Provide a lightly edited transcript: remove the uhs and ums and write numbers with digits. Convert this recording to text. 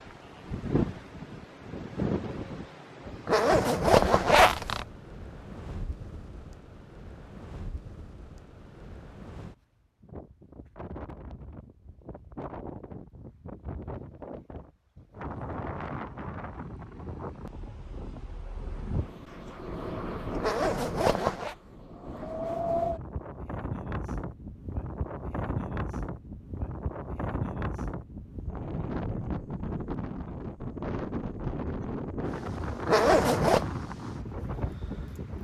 (no speech)